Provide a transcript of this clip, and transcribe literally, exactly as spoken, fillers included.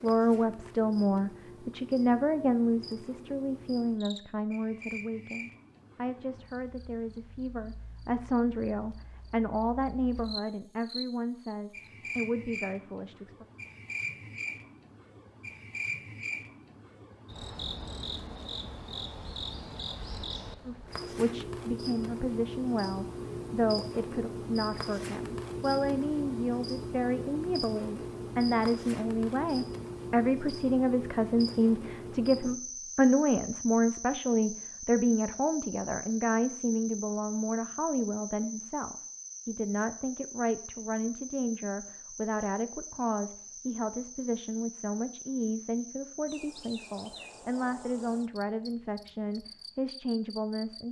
Flora wept still more, but she could never again lose the sisterly feeling those kind words had awakened. I have just heard that there is a fever at Sondrio, and all that neighborhood and everyone says it would be very foolish to expect. Which became her position well, though it could not hurt him. Well, Élie yielded very amiably, and that is the only way. Every proceeding of his cousin seemed to give him annoyance, more especially their being at home together, and Guy seeming to belong more to Holywell than himself. He did not think it right to run into danger without adequate cause. He held his position with so much ease that he could afford to be playful, and laugh at his own dread of infection, his changeableness, and